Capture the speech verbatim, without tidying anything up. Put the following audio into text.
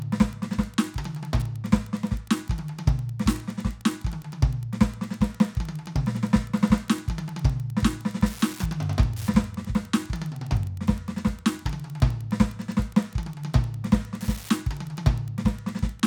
(no speech)